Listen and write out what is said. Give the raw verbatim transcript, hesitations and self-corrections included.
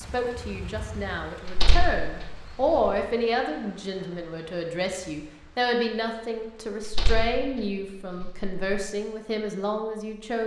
spoke to you just now were to return, or if any other gentleman were to address you, there would be nothing to restrain you from conversing with him as long as you chose.